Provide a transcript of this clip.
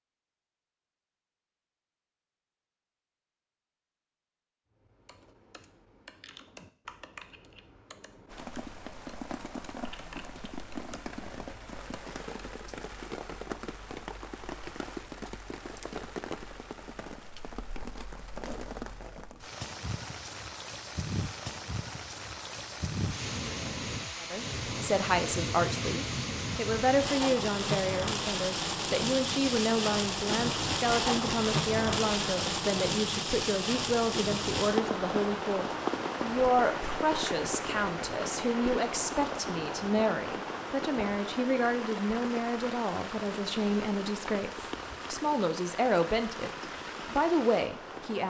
said Hyacinth archly. "It were better for you, John Ferrier," he thundered, "that you and she were no lying blanched skeletons upon the Tierra Blanca, than that you should put your weak wills against the orders of the Holy Four." "Your precious countess, whom you expect me to marry." Such a marriage he regarded as no marriage at all, but as a shame and a disgrace. Smallnose's arrow bent it. "By the way," he